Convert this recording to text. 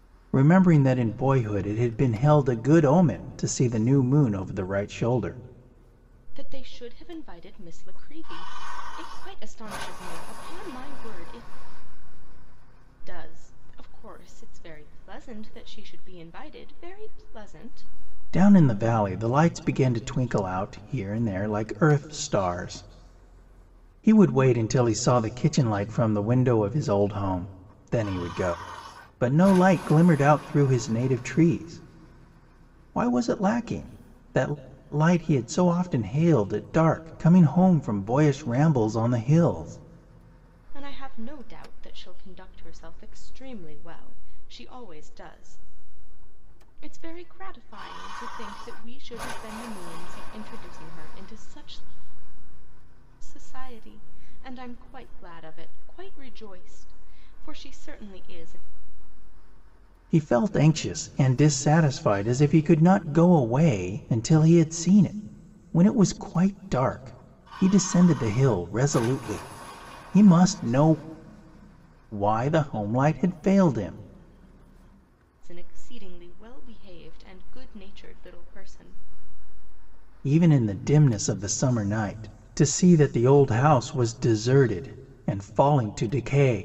remembering that in boyhood it had been held a good omen to see the new moon over the right shoulder. That they should have invited Miss La Creevy. It quite astonishes me, upon my word, it does. Of course, it's very pleasant that she should be invited, very pleasant. Down in the valley, the lights began to twinkle out here and there like earth stars. He would wait until he saw the kitchen light from the window of his old home. Then he would go. But no light glimmered out through his native trees. Why was it lacking? That light he had so often hailed at dark, coming home from boyish rambles on the hills. And I have no doubt that she'll conduct herself extremely well. She always does. It's very gratifying to think that we should have been the means of introducing her into such society, and I'm quite glad of it, quite rejoiced, for she certainly is. He felt anxious and dissatisfied, as if he could not go away until he had seen it. When it was quite dark, he descended the hill resolutely. He must know why the home light had failed him. An exceedingly well-behaved and good-natured little person. Even in the dimness of the summer night, to see that the old house was deserted and falling to decay,